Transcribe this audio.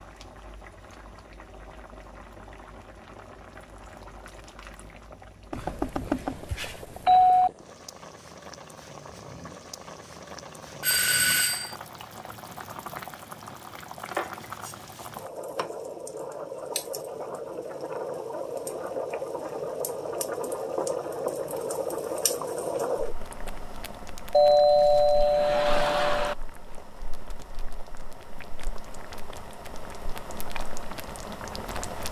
(no speech)